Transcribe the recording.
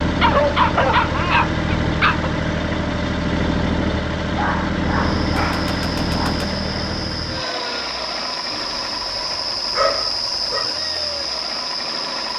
(no speech)